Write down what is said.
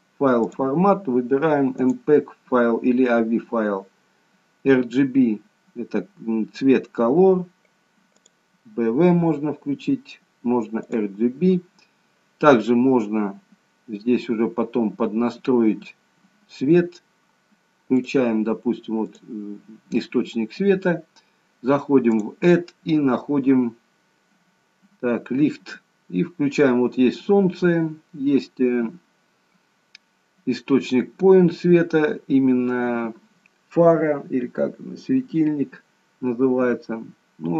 файл формат, выбираем MPEG файл или AVI файл. RGB это цвет color. BV можно включить, можно RGB. Также можно здесь уже потом поднастроить свет. Включаем, допустим, вот источник света. Заходим в Add и находим Lift. И включаем, вот есть солнце, есть источник point света, именно фара, или как светильник называется. Ну,